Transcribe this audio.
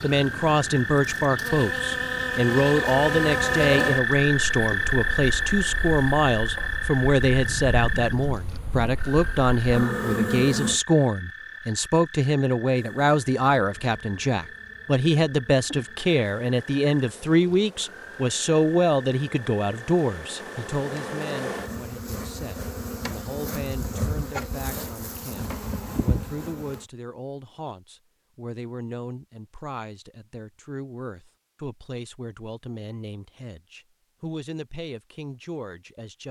The men crossed in birch bark boats and rowed all the next day in a rainstorm to a place 20 miles from where they had set out that morn. Braddock looked on him with a gaze of scorn and spoke to him in a way that roused the ire of Captain Jack. But he had the best of care, and at the end of 3 weeks was so well that he could go out of doors. He told his men what had been said, and the whole band turned their backs on the camp and went through the woods to their old haunts, where they were known and prized at their true worth, to a place where dwelt a man named Hedge, who was in the pay of King George as